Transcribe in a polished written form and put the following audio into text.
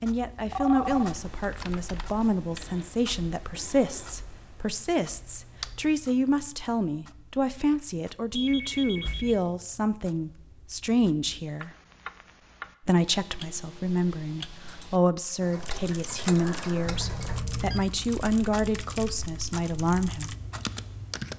And yet I feel no illness apart from this abominable sensation that persists. Teresa, you must tell me. Do I fancy it, or do you too feel something strange here? Then I checked myself, remembering, absurd, piteous human fears, that my too unguarded closeness might alarm him.